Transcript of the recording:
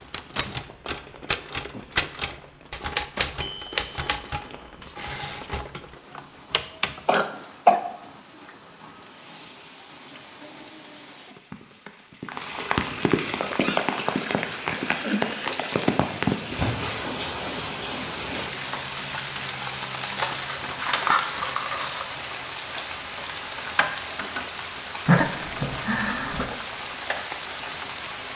(no speech)